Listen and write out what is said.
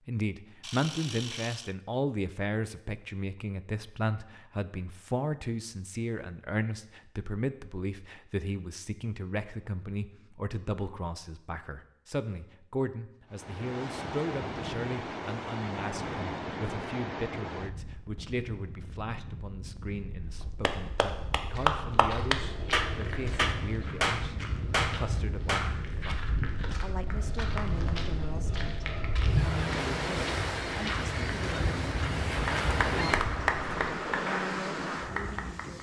Indeed, Manton's interest in all the affairs of picture making at this plant had been far too sincere and earnest to permit the belief that he was seeking to wreck the company or to double-cross his backer. Suddenly, Gordon, as the hero, strode up to Shirley and unmasked him with a few bitter words which later would be flashed upon the screen in a spoken tone. Apart from the others, their faces weirdly ashen, clustered upon him. A likeness to a burning in the general's tent.